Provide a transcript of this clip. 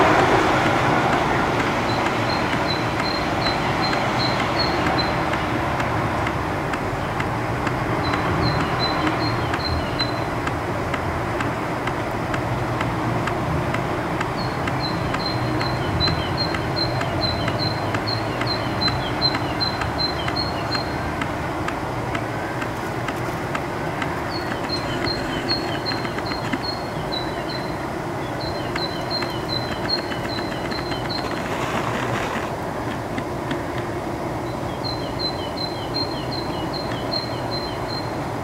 (no speech)